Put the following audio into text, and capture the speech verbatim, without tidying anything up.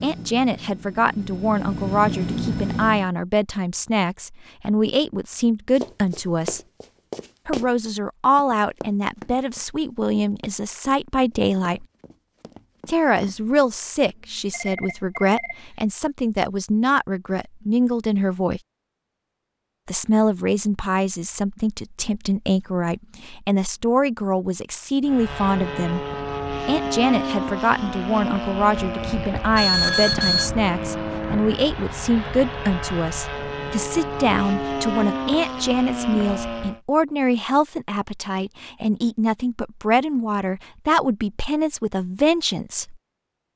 Aunt Janet had forgotten to warn Uncle Roger to keep an eye on our bedtime snacks, and we ate what seemed good unto us. Her roses are all out, and that bed of Sweet William is a sight by daylight. Tara is real sick, she said with regret, and something that was not regret mingled in her voice. The smell of raisin pies is something to tempt an anchorite, and the Story Girl was exceedingly fond of them. Aunt Janet had forgotten to warn Uncle Roger to keep an eye on our bedtime snacks, and we ate what seemed good unto us. To sit down to one of Aunt Janet's meals in ordinary health and appetite and eat nothing but bread and water, that would be penance with a vengeance.